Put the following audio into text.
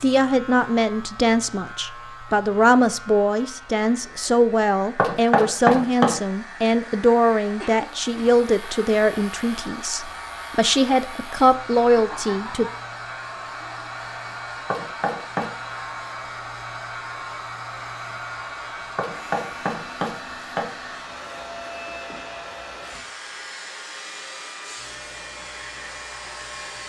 Thea had not meant to dance much, but the Ramos boys danced so well and were so handsome and adoring that she yielded to their entreaties. But she had a club loyalty to